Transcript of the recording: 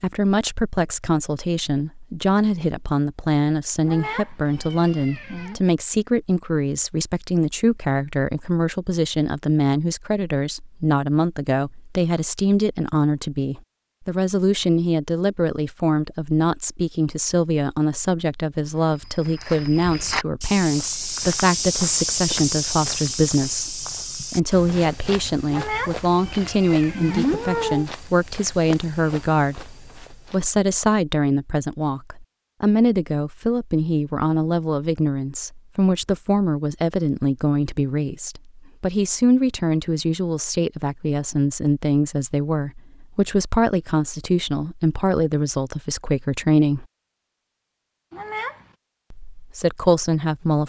After much perplexed consultation, John had hit upon the plan of sending Hepburn to London to make secret inquiries respecting the true character and commercial position of the man whose creditors, not a month ago, they had esteemed it an honor to be. The resolution he had deliberately formed of not speaking to Sylvia on the subject of his love till he could announce to her parents the fact of his succession to Foster's business, until he had patiently, with long continuing and deep affection, worked his way into her regard, was set aside during the present walk. A minute ago, Philip and he were on a level of ignorance, from which the former was evidently going to be raised. But he soon returned to his usual state of acquiescence in things as they were, which was partly constitutional and partly the result of his Quaker training. Mama? Said Coulson half mollified.